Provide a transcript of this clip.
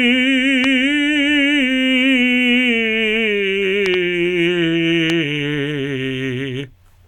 (no speech)